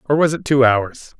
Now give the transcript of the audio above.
Or was it 2 hours?